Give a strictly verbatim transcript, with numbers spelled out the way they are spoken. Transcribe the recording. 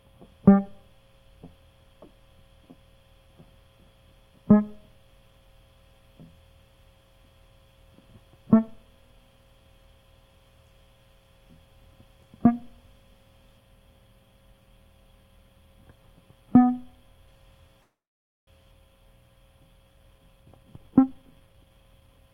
(no speech)